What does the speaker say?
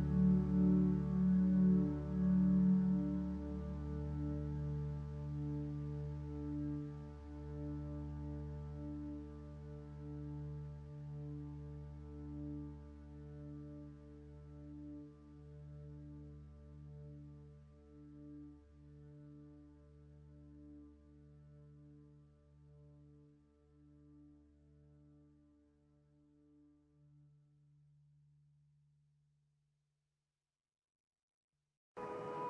(no speech)